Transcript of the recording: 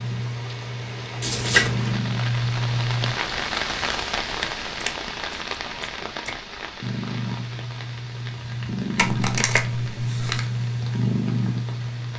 (no speech)